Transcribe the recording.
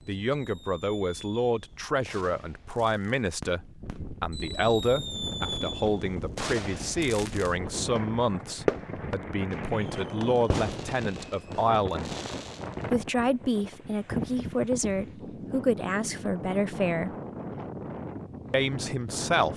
The younger brother was Lord Treasurer and Prime Minister, and the elder, after holding the Privy Seal during some months, had been appointed Lord Lieutenant of Ireland. With dried beef and a cookie for dessert, who could ask for better fare? James himself